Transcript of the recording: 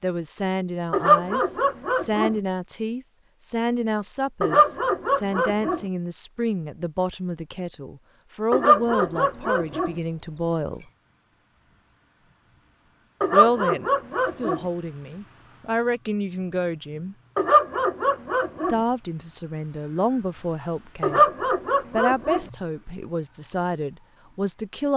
There was sand in our eyes, sand in our teeth, sand in our suppers, sand dancing in the spring at the bottom of the kettle, for all the world like porridge beginning to boil. Well then, still holding me, I reckon you can go, Jim. Starved into surrender long before help came, but our best hope, it was decided, was to kill